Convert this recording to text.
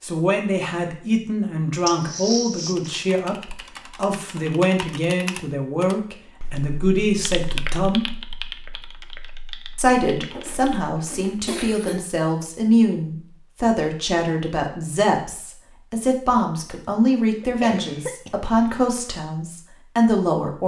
So when they had eaten and drunk all the good cheer up, off they went again to their work, and the goody said to Tom, Sighted somehow seemed to feel themselves immune. Feather chattered about Zeps, as if bombs could only wreak their vengeance upon coast towns and the lower